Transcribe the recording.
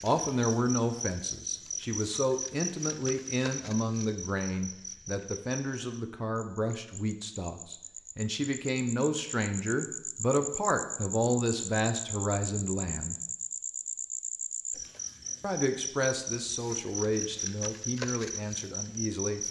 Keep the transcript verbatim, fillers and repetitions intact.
Often there were no fences. She was so intimately in among the grain that the fenders of the car brushed wheat stalks, and she became no stranger, but a part of all this vast horizoned land. I tried to express this social rage to Milt. He merely answered uneasily,